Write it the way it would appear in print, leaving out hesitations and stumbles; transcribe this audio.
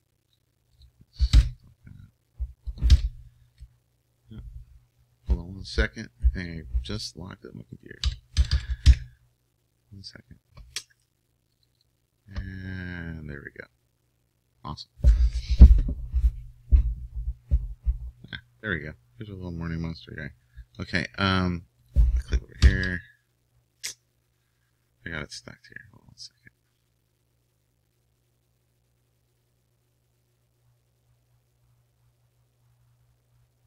Hold on 1 second. I think I just locked up my computer. 1 second. And there we go. Awesome. There we go. Here's a little morning monster guy. Okay, click over here. I got it stuck here. Hold on 1 second.